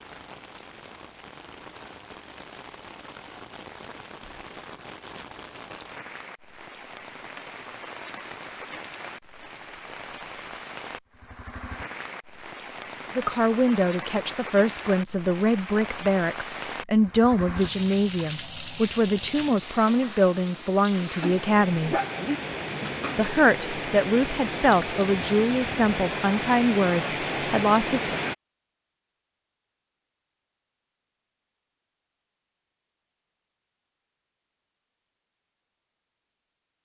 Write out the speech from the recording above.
The car window to catch the first glimpse of the red brick barracks and dome of the gymnasium, which were the two most prominent buildings belonging to the academy. The hurt that Ruth had felt over Julia Semple's unkind words had lost its